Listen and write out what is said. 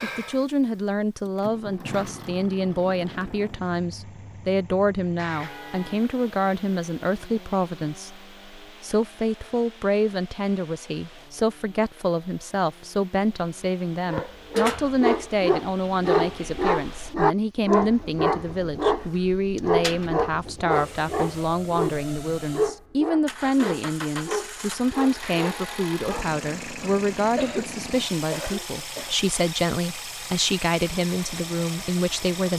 If the children had learned to love and trust the Indian boy in happier times, they adored him now, and came to regard him as an earthly providence. So faithful, brave and tender was he, so forgetful of himself, so bent on saving them. Not till the next day did Onawandah make his appearance, and then he came limping into the village, weary, lame and half-starved after his long wandering in the wilderness. Even the friendly Indians, who sometimes came for food or powder, were regarded with suspicion by the people. She said gently, as she guided him into the room in which they were the